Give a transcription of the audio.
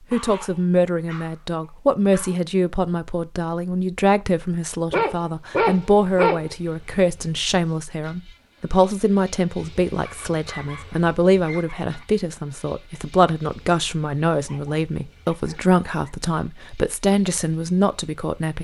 Who talks of murdering a mad dog? What mercy had you upon my poor darling when you dragged her from her slaughtered father and bore her away to your accursed and shameless harem? The pulses in my temples beat like sledgehammers, and I believe I would have had a fit of some sort if the blood had not gushed from my nose and relieved me. Elf was drunk half the time, but Stangerson was not to be caught napping.